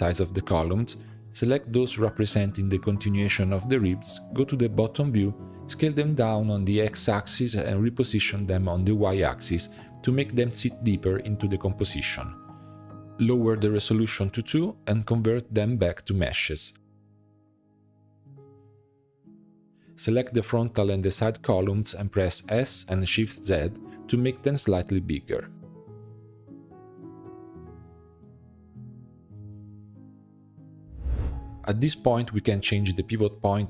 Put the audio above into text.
size of the columns, select those representing the continuation of the ribs, go to the bottom view, scale them down on the x-axis and reposition them on the y-axis to make them sit deeper into the composition. Lower the resolution to 2 and convert them back to meshes. Select the frontal and the side columns and press S and Shift Z to make them slightly bigger. At this point we can change the pivot point